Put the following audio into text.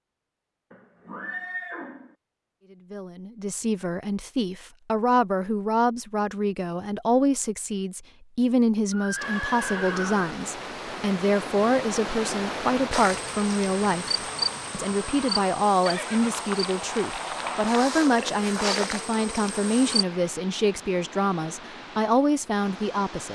Villain, deceiver, and thief, a robber who robs Rodrigo and always succeeds even in his most impossible designs, and therefore is a person quite apart from real life, and repeated by all as indisputable truth. But however much I endeavored to find confirmation of this in Shakespeare's dramas, I always found the opposite.